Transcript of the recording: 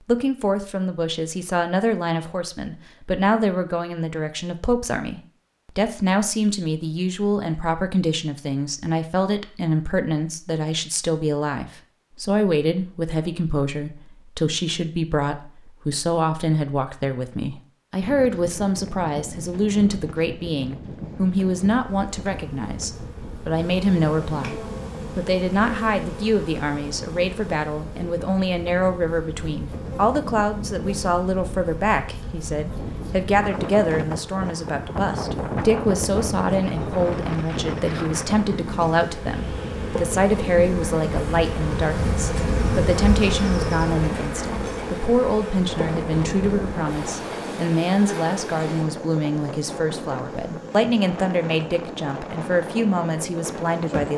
Looking forth from the bushes, he saw another line of horsemen, but now they were going in the direction of Pope's army. Death now seemed to me the usual and proper condition of things, and I felt it an impertinence that I should still be alive. So I waited, with heavy composure, till she should be brought, who so often had walked there with me. I heard, with some surprise, his allusion to the great being, whom he was not wont to recognize, but I made him no reply. But they did not hide the view of the armies, arrayed for battle, and with only a narrow river between. "All the clouds that we saw a little further back," he said, "have gathered together, and the storm is about to bust." Dick was so sodden and cold and wretched that he was tempted to call out to them. The sight of Harry was like a light in the darkness, but the temptation was gone in an instant. The poor old pensioner had been true to her promise, and the man's last garden was blooming like his first flower bed. Lightning and thunder made Dick jump, and for a few moments he was blinded by the